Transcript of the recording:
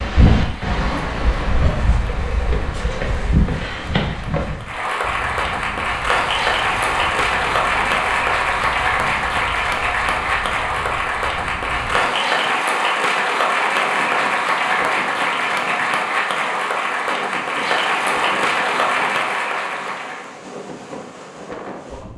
(no speech)